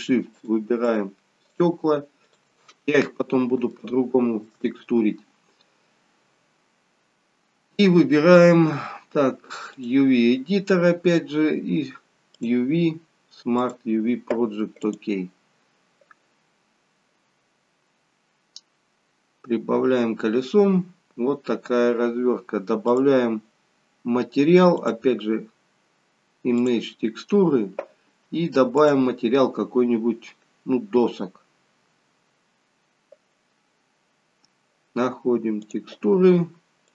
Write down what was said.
Shift выбираем стекла. Я их потом буду по-другому текстурить. И выбираем так UV Editor опять же и UV Smart UV Project OK. Прибавляем колесом. Вот такая развертка. Добавляем материал, опять же Image текстуры. И добавим материал какой-нибудь, досок. Находим текстуры.